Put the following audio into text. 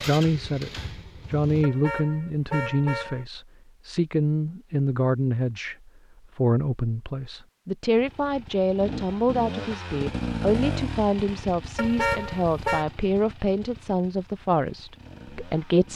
Johnny said it. Johnny looking into Jeannie's face, seeking in the garden hedge for an open place. The terrified jailer tumbled out of his bed, only to find himself seized and held by a pair of painted sons of the forest, and get